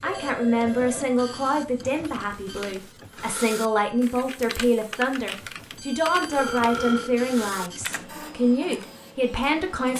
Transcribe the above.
I can't remember a single cloud that dimmed the happy blue, a single lightning bolt or peal of thunder to daunt our bright and fearing lives. Can you? He had penned accounts